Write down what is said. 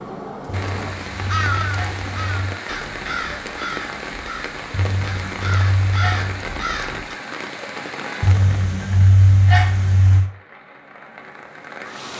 (no speech)